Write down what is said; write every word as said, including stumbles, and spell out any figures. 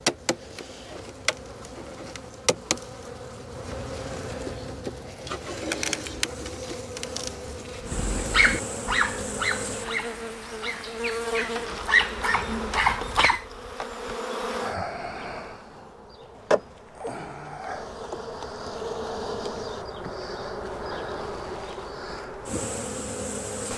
(no speech)